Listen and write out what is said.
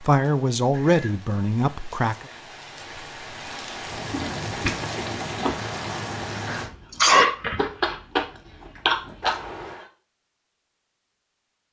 Fire was already burning up Cracker.